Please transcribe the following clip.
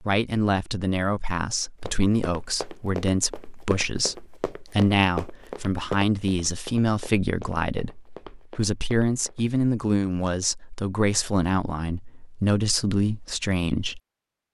Right and left of the narrow pass between the oaks were dense bushes, and now, from behind these a female figure glided, whose appearance, even in the gloom, was, though graceful in outline, noticeably strange.